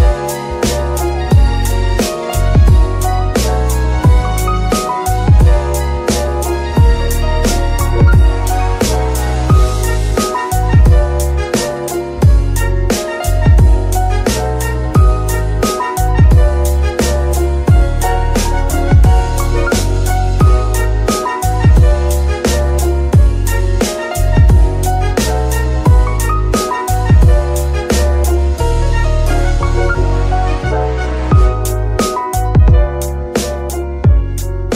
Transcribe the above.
(no speech)